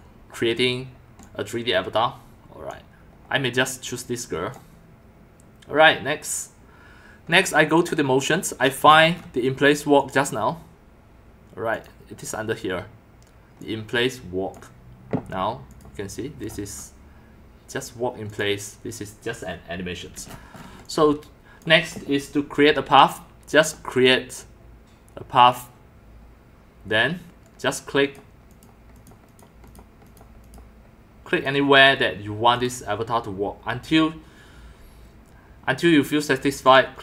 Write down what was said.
creating a 3D avatar. Alright, I may just choose this girl. Alright, next I go to the motions. I find the in place walk just now. Alright, it is under here. The in place walk. Now you can see this is just walk in place. This is just an animation. So next is to create a path. Just create a path. Then just click anywhere that you want this avatar to walk until you feel satisfied.